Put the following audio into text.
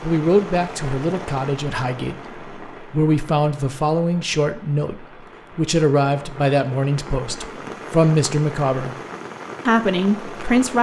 We rode back to her little cottage at Highgate, where we found the following short note, which had arrived by that morning's post, from Mr. Micawber. Happening, Prince